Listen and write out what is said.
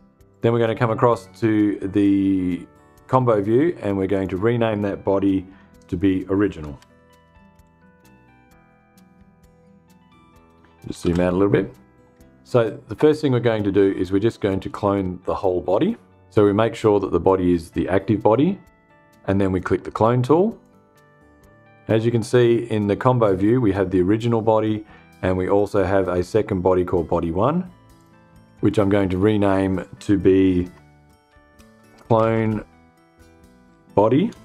Then we're going to come across to the combo view and we're going to rename that body to be original. Just zoom out a little bit. So the first thing we're going to do is we're just going to clone the whole body. So we make sure that the body is the active body and then we click the clone tool. As you can see in the combo view, we have the original body and we also have a second body called body 1, which I'm going to rename to be clone body.